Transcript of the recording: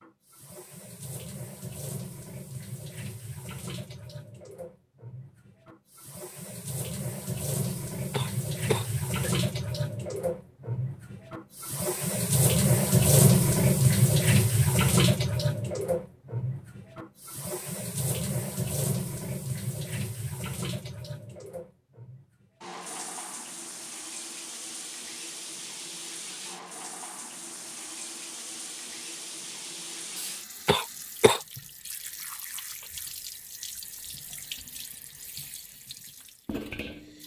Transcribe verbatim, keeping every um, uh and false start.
(no speech)